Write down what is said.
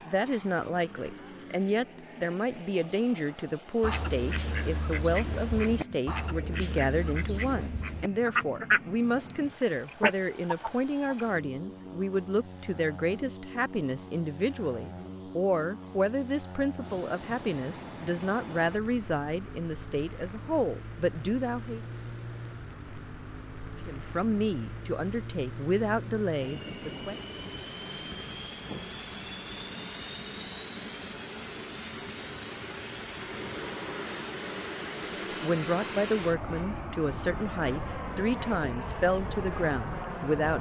That is not likely, and yet there might be a danger to the poor states if the wealth of many states were to be gathered into one. And therefore we must consider whether in appointing our guardians we would look to their greatest happiness individually, or whether this principle of happiness does not rather reside in the state as a whole. But do thou hasten him from me to undertake without delay the question. When brought by the workmen to a certain height, 3 times fell to the ground without